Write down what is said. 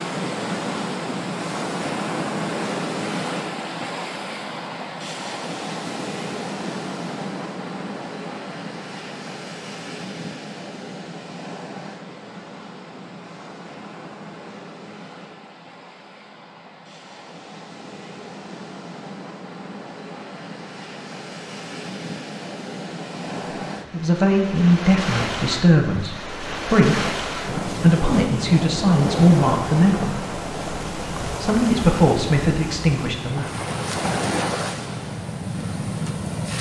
It was a vague, indefinite disturbance, brief, and upon it ensued a silence more marked than ever. Some minutes before, Smith had extinguished the lamp.